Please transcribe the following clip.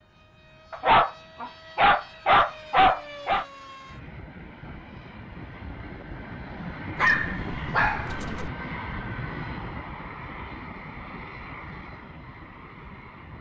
(no speech)